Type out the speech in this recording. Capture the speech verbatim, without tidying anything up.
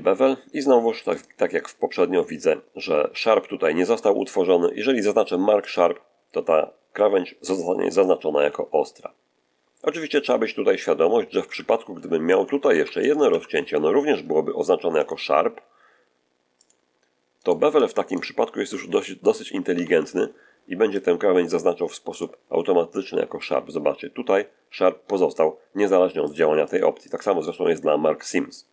bevel i znowuż, tak, tak jak w poprzednio, widzę, że sharp tutaj nie został utworzony. Jeżeli zaznaczę mark sharp, to ta krawędź zostanie zaznaczona jako ostra. Oczywiście trzeba być tutaj świadomość, że w przypadku, gdybym miał tutaj jeszcze jedno rozcięcie, ono również byłoby oznaczone jako sharp, to bevel w takim przypadku jest już dosyć, dosyć inteligentny i będzie tę krawędź zaznaczał w sposób automatyczny jako sharp. Zobaczcie, tutaj sharp pozostał niezależnie od działania tej opcji. Tak samo zresztą jest dla mark seams.